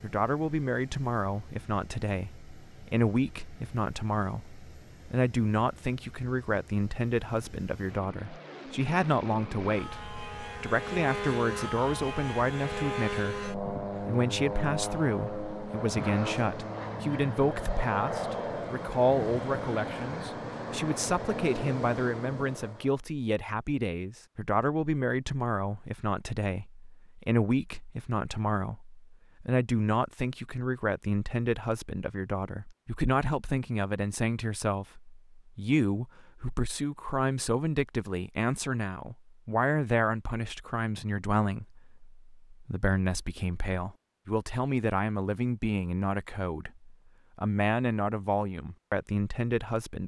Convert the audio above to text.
Your daughter will be married tomorrow, if not today. In a week, if not tomorrow. And I do not think you can regret the intended husband of your daughter. She had not long to wait. Directly afterwards, the door was opened wide enough to admit her, and when she had passed through, it was again shut. He would invoke the past, recall old recollections. She would supplicate him by the remembrance of guilty yet happy days. Her daughter will be married tomorrow, if not today. In a week, if not tomorrow. And I do not think you can regret the intended husband of your daughter. You could not help thinking of it and saying to yourself, you, who pursue crime so vindictively, answer now. Why are there unpunished crimes in your dwelling? The Baroness became pale. You will tell me that I am a living being and not a code. A man and not a volume. At the intended husband